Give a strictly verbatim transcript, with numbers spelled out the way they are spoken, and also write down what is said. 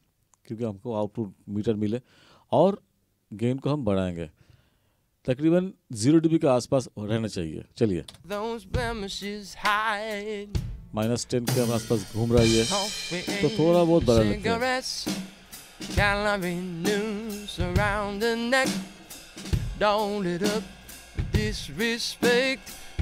क्योंकि हमको output metre मिले, और गेन को हम बढ़ाएंगे, तकरीबन जीरो डीबी के आसपास रहना चाहिए। चलिए माइनस टेन के आसपास घूम रही है तो थोड़ा बहुत बढ़ा लेते हैं।